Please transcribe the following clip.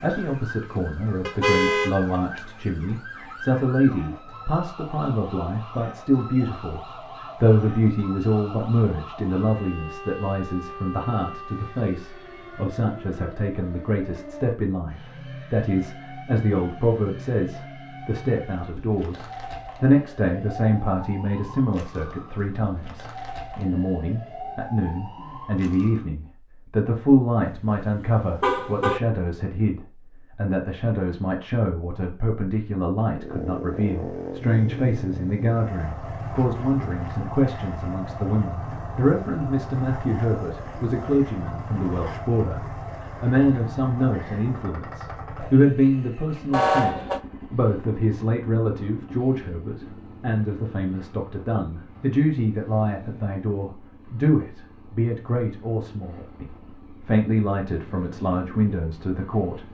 At the opposite corner of the great low-arched chimney sat a lady, past the prime of life, but still beautiful, though the beauty was all but merged in the loveliness that rises from the heart to the face of such as have taken the greatest step in life, that is, as the old proverb says, the step out of doors. The next day the same party made a similar circuit 3 times, in the morning, at noon, and in the evening, that the full light might uncover what the shadows had hid, and that the shadows might show what a perpendicular light could not reveal. Strange faces in the guardroom caused wonderings and questions amongst the women. The Reverend Mr. Matthew Herbert was a clergyman from the Welsh border, a man of some note and influence, who had been the personal friend both of his late relative George Herbert and of the famous Dr. Donne. The duty that lieth at thy door, do it, be it great or small, faintly lighted from its large windows to the court.